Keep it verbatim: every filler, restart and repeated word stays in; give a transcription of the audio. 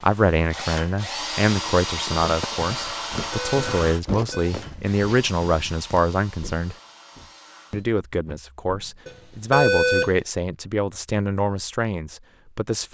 I've read Anna Karenina and the Kreutzer Sonata, of course, but Tolstoy is mostly in the original Russian as far as I'm concerned. To do with goodness, of course. It's valuable to a great saint to be able to stand enormous strains, but this